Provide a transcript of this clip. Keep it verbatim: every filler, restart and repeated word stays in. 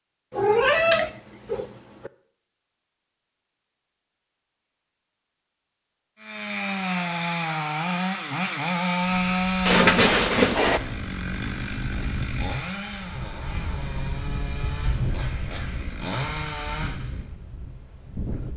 (no speech)